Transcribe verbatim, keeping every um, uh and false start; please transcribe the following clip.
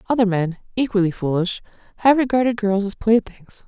Other men, equally foolish, have regarded girls as playthings.